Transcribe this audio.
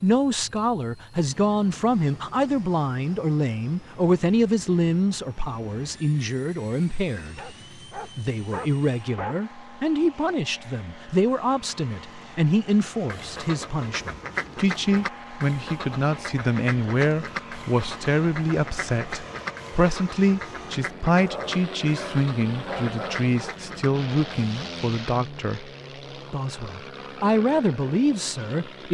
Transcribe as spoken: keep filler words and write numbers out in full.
No scholar has gone from him either blind or lame, or with any of his limbs or powers injured or impaired. They were irregular, and he punished them. They were obstinate, and he enforced his punishment. Chi-Chi, when he could not see them anywhere, was terribly upset. Presently, she spied Chi-Chi swinging through the trees, still looking for the doctor. Boswell. I rather believe, sir,